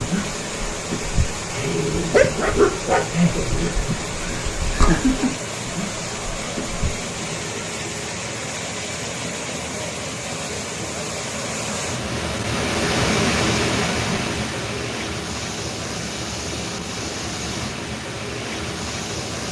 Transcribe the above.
(no speech)